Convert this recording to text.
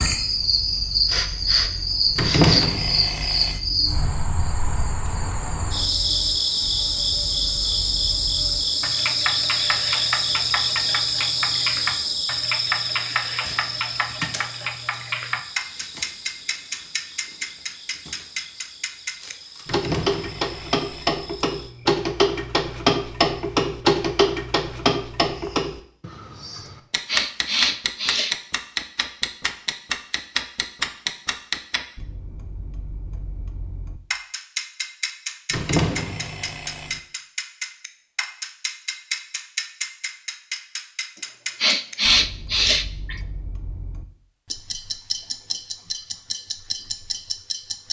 (no speech)